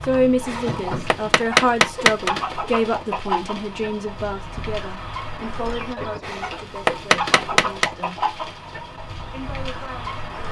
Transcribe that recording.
So Mrs. Vickers, after a hard struggle, gave up the point and her dreams of Bath together, and followed her husband to the best place in Boston.